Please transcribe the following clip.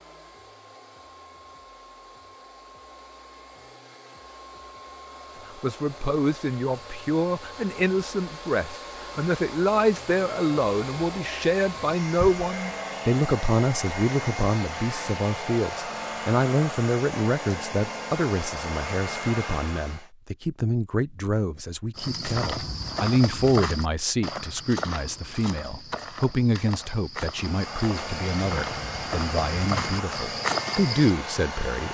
was reposed in your pure and innocent breast, and that it lies there alone and will be shared by no one? They look upon us as we look upon the beasts of our fields, and I learn from their written records that other races of Mahars feed upon men. They keep them in great droves as we keep cattle. I leaned forward in my seat to scrutinize the female, hoping against hope that she might prove to be another than Viand beautiful. They do, said Perry,